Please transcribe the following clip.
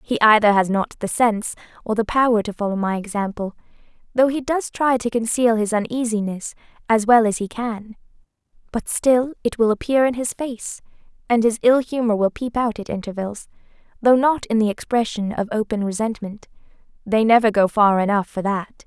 He either has not the sense or the power to follow my example, though he does try to conceal his uneasiness as well as he can. But still it will appear in his face, and his ill humor will peep out at intervals, though not in the expression of open resentment. They never go far enough for that.